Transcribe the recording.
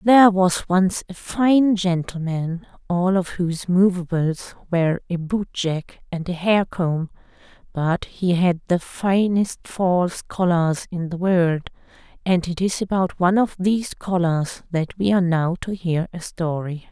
There was once a fine gentleman, all of whose movables were a bootjack and a hair-comb, but he had the finest false collars in the world, and it is about one of these collars that we are now to hear a story.